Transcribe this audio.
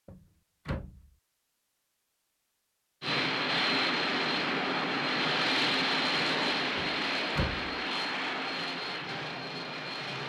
(no speech)